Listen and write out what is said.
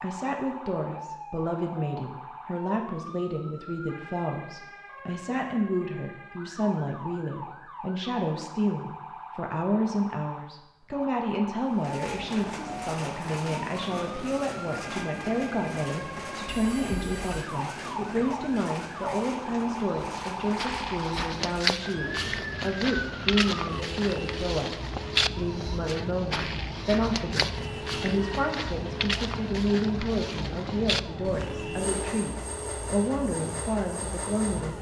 I sat with Doris, beloved maiden, her lap was laden with wreathed flowers. I sat and wooed her, through sunlight reeling, and shadows stealing, for hours and hours. Go, Maddie, and tell Mother, if she insists on my coming in, I shall appeal at once to my fairy godmother to turn me into a butterfly. It brings to mind the old-time stories of Joseph's dreams of bowing shoes, of Ruth dreaming in the field of Joab, David's mother moaning, then off again, and his farm things consisted of moving poetry or tales to Doris, under trees, or wandering far into the gloaming of